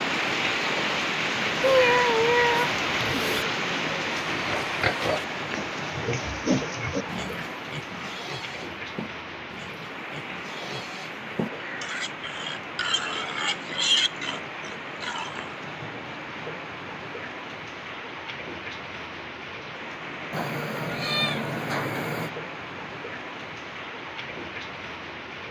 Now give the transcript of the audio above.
(no speech)